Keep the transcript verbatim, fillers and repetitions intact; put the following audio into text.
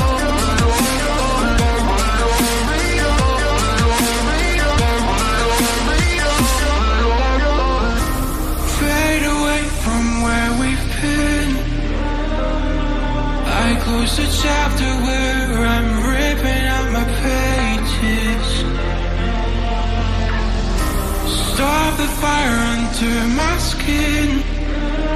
Close the chapter where I'm ripping out my pages. Stop the fire under my skin.